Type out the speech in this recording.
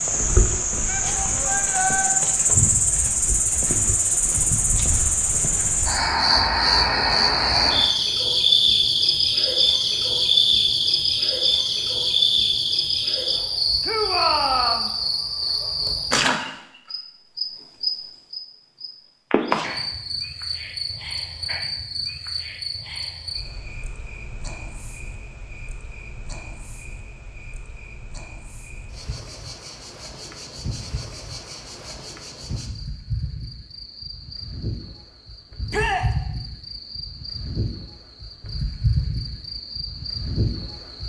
(no speech)